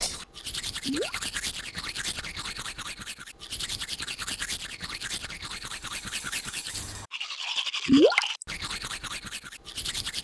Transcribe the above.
(no speech)